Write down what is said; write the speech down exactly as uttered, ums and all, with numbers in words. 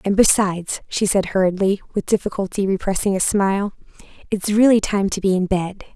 And besides, she said hurriedly, with difficulty repressing a smile, it's really time to be in bed.